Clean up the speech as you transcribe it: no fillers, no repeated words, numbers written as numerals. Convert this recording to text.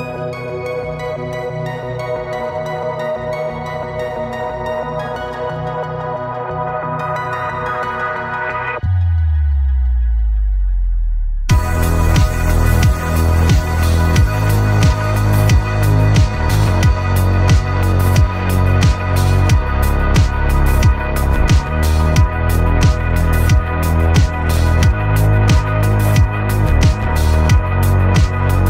(no speech)